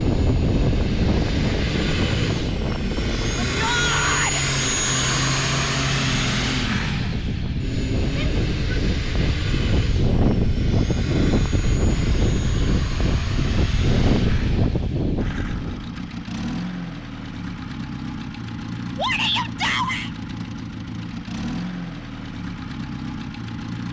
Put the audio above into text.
(no speech)